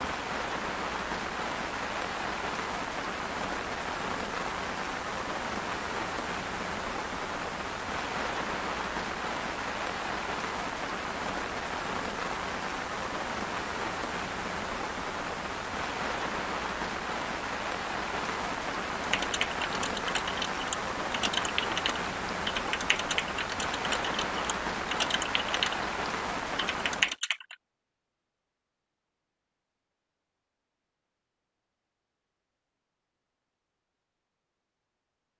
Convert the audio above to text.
(no speech)